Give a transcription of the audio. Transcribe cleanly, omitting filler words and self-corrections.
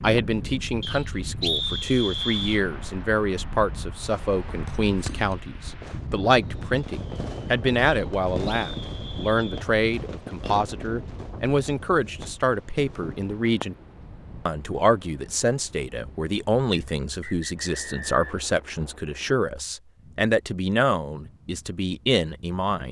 I had been teaching country school for 2 or 3 years in various parts of Suffolk and Queens counties, but liked printing, had been at it while a lad, learned the trade of compositor, and was encouraged to start a paper in the region. To argue that sense data were the only things of whose existence our perceptions could assure us, and that to be known is to be in a mind.